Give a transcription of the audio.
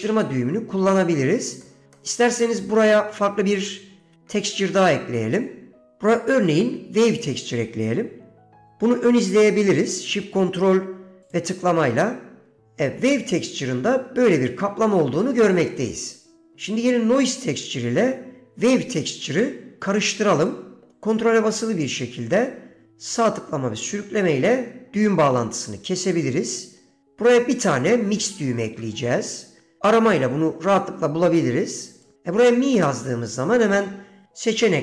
düğümünü kullanabiliriz. İsterseniz buraya farklı bir texture daha ekleyelim. Buraya örneğin wave texture ekleyelim. Bunu ön izleyebiliriz. Shift Ctrl ve tıklamayla. Wave texture'ında böyle bir kaplama olduğunu görmekteyiz. Şimdi gelin noise texture ile wave texture'ı karıştıralım. Kontrole basılı bir şekilde sağ tıklama ve sürükleme ile düğüm bağlantısını kesebiliriz. Buraya bir tane mix düğümü ekleyeceğiz. Aramayla bunu rahatlıkla bulabiliriz. Buraya mi yazdığımız zaman hemen seçenek